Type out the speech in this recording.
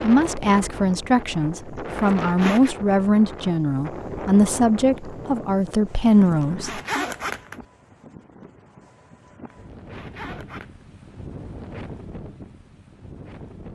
We must ask for instructions from our most reverend general on the subject of Arthur Penrose.